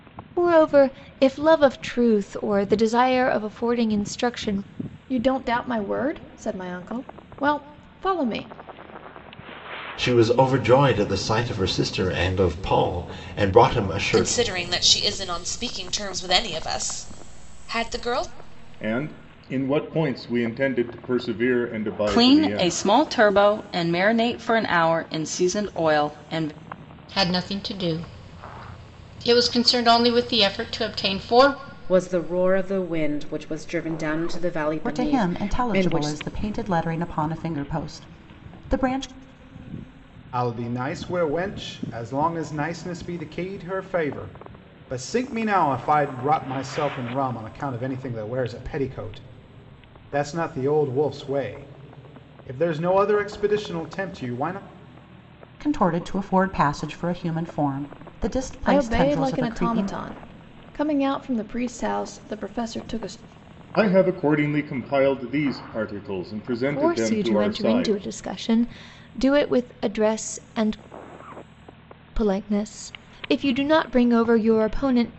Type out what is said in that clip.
Moreover, if love of truth, or the desire of affording instruction—" "You don't doubt my word?" said my uncle. "Well, follow me." She was overjoyed at the sight of her sister and of Paul, and brought him a shirt. "Considering that she isn't on speaking terms with any of us. Had the girl—" "And in what points we intended to persevere and abide to the end. Clean a small turbot and marinate for an hour in seasoned oil and—" "Had nothing to do. It was concerned only with the effort to obtain 4 was the roar of the wind which was driven down into the valley beneath, or to him intelligible as the painted lettering upon a finger post. The branch—" "I'll be nice wi' a wench, as long as niceness be the key to her favour. But sink me now if I'd rot myself in rum on account of anything that wears a petticoat. That's not the old wolf's way. If there's no other expedition'll tempt you, why not—" Contorted to afford passage for a human form, the displaced tendrils of a creeping automaton. Coming out from the priest's house, the professor took us. "I have accordingly compiled these articles and presented them to our side. Force you to enter into a discussion. Do it with address and politeness. If you do not bring over your opponent